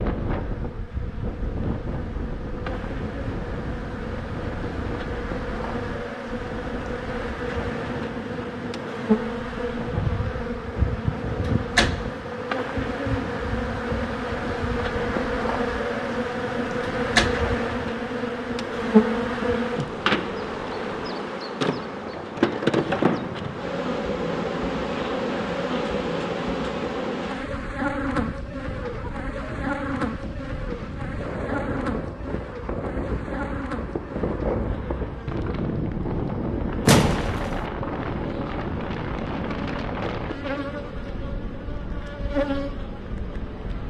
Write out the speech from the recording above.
(no speech)